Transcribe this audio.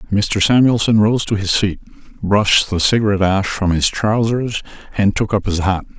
Mr. Samuelson rose to his feet, brushed the cigarette ash from his trousers, and took up his hat.